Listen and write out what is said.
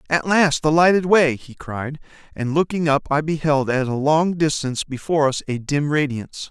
"At last, the lighted way!" he cried, and looking up I beheld at a long distance before us a dim radiance.